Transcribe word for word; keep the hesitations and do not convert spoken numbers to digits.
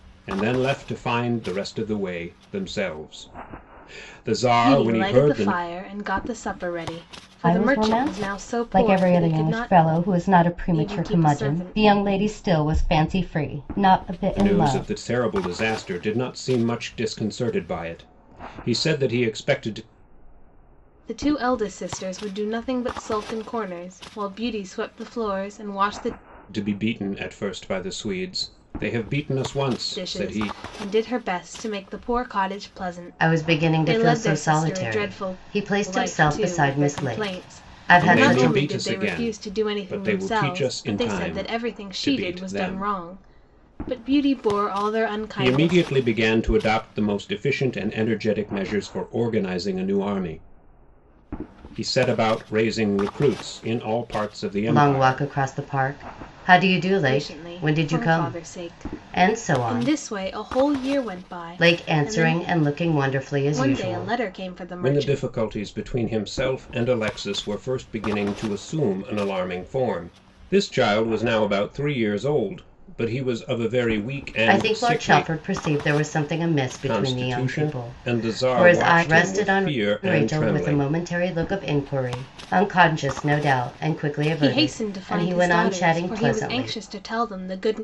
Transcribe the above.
and then left to find the rest of the way themselves. The Tsar, he when he heard the fire and got the supper ready. For the merchant was now so poor, like every other youngish fellow who was not a premature curmudgeon, the young lady still was fancy-free, not a bit in love. News of the terrible disaster did not seem much disconcerted by it. He said that he expected the two eldest sisters would do nothing but sulk in corners, while Beauty swept the floors and washed the to be beaten at first by the Swedes. They have beaten us once, dishes, said he, and did her best to make the poor cottage pleasant. I was beginning to they feel so solitary. He placed himself beside Miss Lake. I've had not only did they again, refuse to do anything themselves, but they said that everything she did was them. done wrong. But Beauty bore all their unkindness. He immediately began to adopt the most efficient and energetic measures for organizing a new army. He set about raising recruits in all parts of the empire. Long walk across the park. How do you do, Lake? When did you come? And so on. In this way, a whole year went by. Lake answering and, and looking wonderfully as one usual. One day a letter came for the merchant. When the difficulties between himself and Alexis were first beginning to assume an alarming form. This child was now about three years old, but he was of a very weak and I think Lord Chelford perceived there was something amiss between the young people, and the Tsar for his eye rested on Rachel with a momentary look of inquiry, unconscious, no doubt, and quickly averted. He hastened to find and he his went daughters, on chatting for pleasantly. He was anxious to tell them the good